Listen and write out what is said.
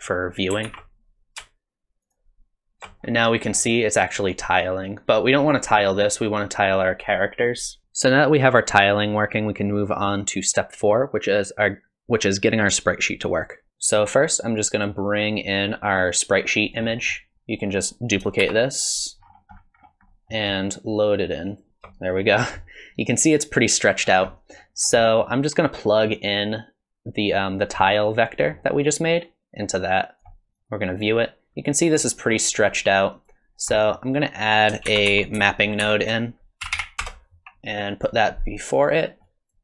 for viewing. And now we can see it's actually tiling, but we don't want to tile this, we want to tile our characters. So now that we have our tiling working, we can move on to step 4, which is getting our sprite sheet to work. So first, I'm just going to bring in our sprite sheet image. You can just duplicate this and load it in. There we go. You can see it's pretty stretched out. So I'm just going to plug in the tile vector that we just made into that. We're going to view it. You can see this is pretty stretched out. So I'm going to add a mapping node in and put that before it.